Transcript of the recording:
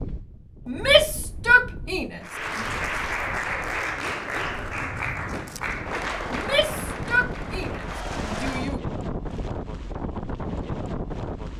Mr. Penis.